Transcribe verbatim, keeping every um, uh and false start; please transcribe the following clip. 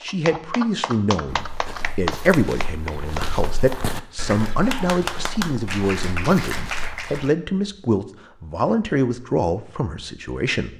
She had previously known, as everybody had known in the house, that some unacknowledged proceedings of yours in London had led to Miss Gwilt's voluntary withdrawal from her situation.